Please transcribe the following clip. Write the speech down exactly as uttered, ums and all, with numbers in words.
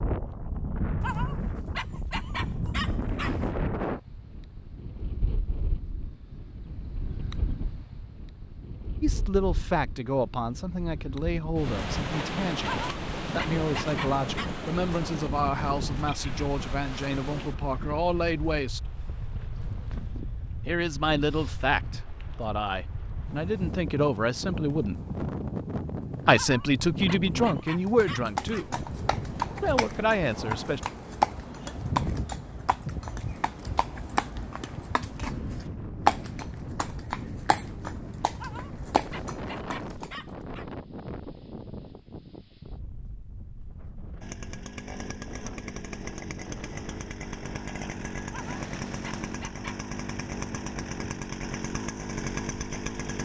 Nice little fact to go upon, something I could lay hold of, something tangible, not merely psychological. Remembrances of our house, of Master George, of Aunt Jane, of Uncle Parker, all laid waste. Here is my little fact, thought I, and I didn't think it over. I simply wouldn't. I simply took you to be drunk, and you were drunk, too. Well, what could I answer, especially...